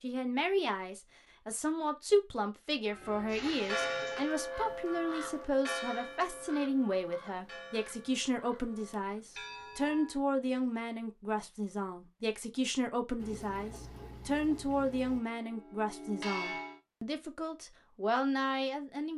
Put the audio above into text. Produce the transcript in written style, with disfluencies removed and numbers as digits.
She had merry eyes, a somewhat too plump figure for her years, and was popularly supposed to have a fascinating way with her. The executioner opened his eyes, turned toward the young man and grasped his arm. The executioner opened his eyes, turned toward the young man and grasped his arm. Difficult, well-nigh an